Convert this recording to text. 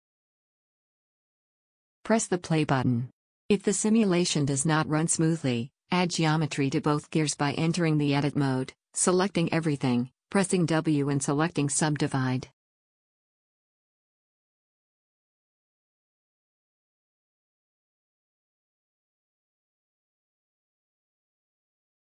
Press the play button. If the simulation does not run smoothly, add geometry to both gears by entering the edit mode, selecting everything, pressing W and selecting subdivide.